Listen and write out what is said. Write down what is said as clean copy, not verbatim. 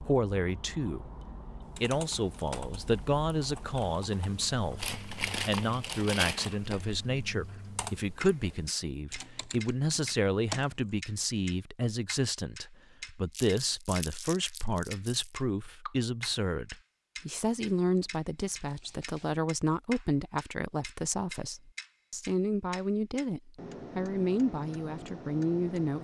Corollary 2. It also follows that God is a cause in himself, and not through an accident of his nature. If it could be conceived, it would necessarily have to be conceived as existent. But this, by the first part of this proof, is absurd. He says he learns by the dispatch that the letter was not opened after it left this office. Standing by when you did it. I remained by you after bringing you the note